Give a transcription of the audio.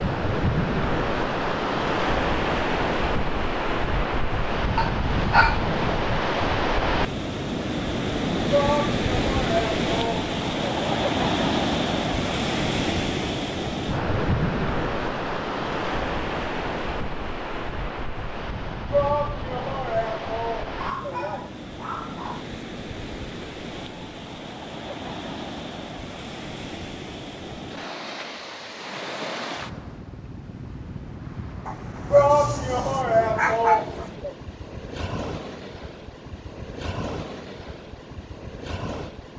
(no speech)